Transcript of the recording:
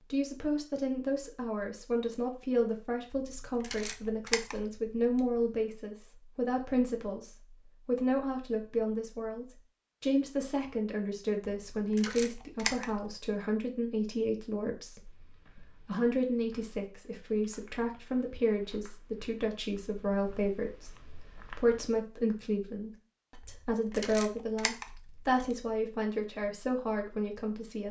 Do you suppose that in those hours one does not feel the frightful discomfort of an existence with no moral basis, without principles, with no outlook beyond this world? James II. understood this when he increased the upper house to 188 lords, 186 if we subtract from the peerages the 2 duchies of royal favourites, Portsmouth and Cleveland. "That," added the girl with a laugh, "that is why you find your chair so hard when you come to see us.